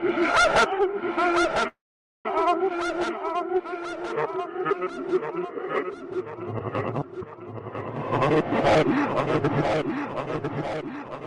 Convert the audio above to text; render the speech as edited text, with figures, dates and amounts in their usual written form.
(no speech)